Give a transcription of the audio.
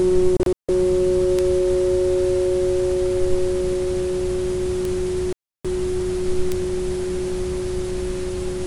(no speech)